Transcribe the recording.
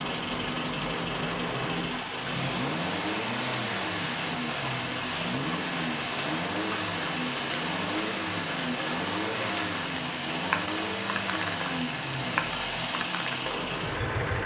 (no speech)